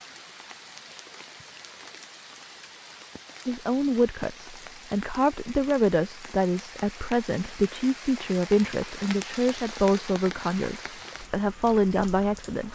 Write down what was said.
his own woodcuts, and carved the reredos that is at present the chief feature of interest in the church at Bolsover Conyers, that have fallen down by accident.